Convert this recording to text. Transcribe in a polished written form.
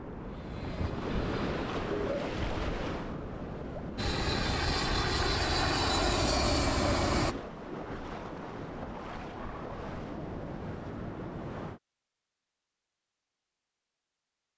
(no speech)